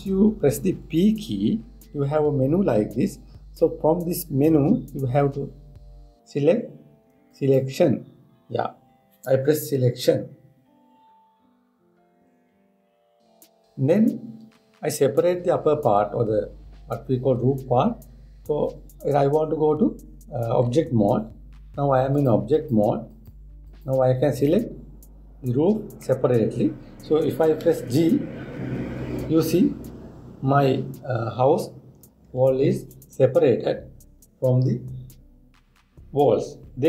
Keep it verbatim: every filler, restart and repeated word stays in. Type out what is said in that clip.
You press the P key, you have a menu like this. So from this menu, you have to select selection. Yeah, I press selection. Then I separate the upper part, or the what we call roof part. So I want to go to uh, object mode. Now I am in object mode. Now I can select the roof separately. So if I press G, you see my uh, house wall is separated from the walls.